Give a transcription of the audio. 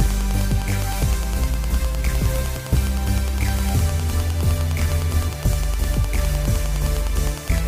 (no speech)